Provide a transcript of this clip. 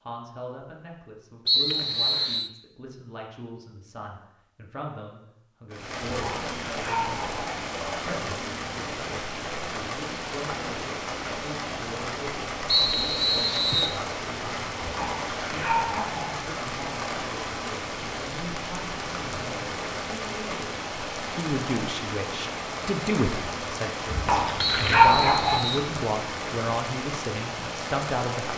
Hans held up a necklace of blue and white beads that glistened like jewels in the sun. In front of them hung a He would do as she wished. To do it, said Prince. And he got up from the wooden block whereon he was sitting, and stumped out of the house.